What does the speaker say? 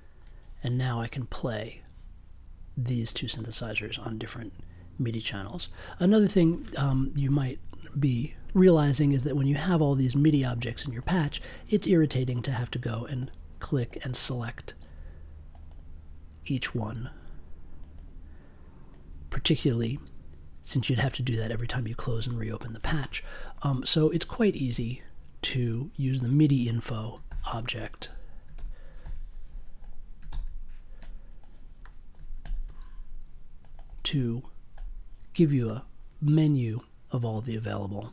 And now I can play these two synthesizers on different MIDI channels. Another thing you might be realizing is that when you have all these MIDI objects in your patch, it's irritating to have to go and click and select each one, particularly since you'd have to do that every time you close and reopen the patch. So it's quite easy to use the MIDI info object to give you a menu of all the available